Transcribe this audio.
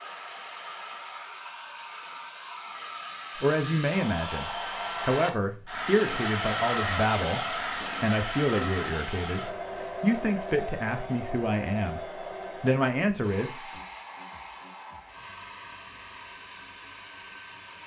or as you may imagine. However, irritated by all this babble, and I feel that you are irritated, you think fit to ask me who I am. Then my answer is,